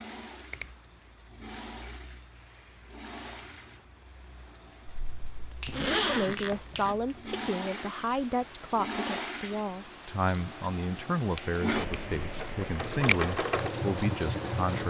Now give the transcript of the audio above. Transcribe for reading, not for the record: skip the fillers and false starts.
Listening to the solemn ticking of the high Dutch clock against the wall. Time on the internal affairs of the states, taken singly, will be just the contrary.